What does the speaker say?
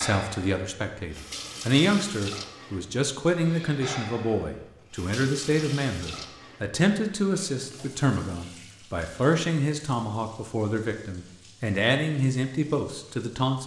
himself to the other spectators. And a youngster who was just quitting the condition of a boy to enter the state of manhood attempted to assist the termagant by flourishing his tomahawk before their victim and adding his empty boast to the taunts